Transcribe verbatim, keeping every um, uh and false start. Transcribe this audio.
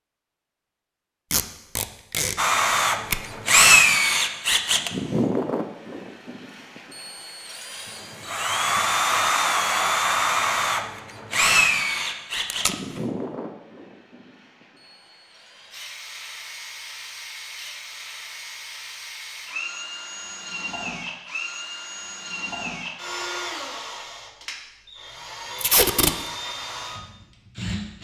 (no speech)